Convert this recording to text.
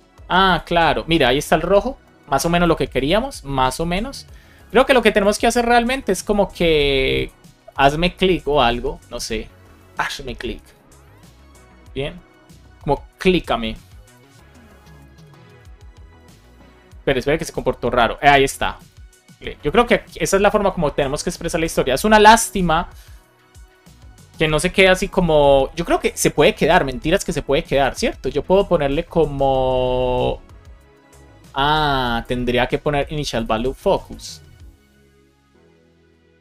Ah, claro. Mira, ahí está el rojo. Más o menos lo que queríamos. Más o menos. Creo que lo que tenemos que hacer realmente es como que... hazme clic o algo. No sé. Hazme clic. Bien. Como clícame. Pero espera que se comportó raro. Ahí está. Yo creo que esa es la forma como tenemos que expresar la historia. Es una lástima que no se quede así como... Yo creo que se puede quedar. Mentiras que se puede quedar, ¿cierto? Yo puedo ponerle como... Ah, tendría que poner Initial Value Focus.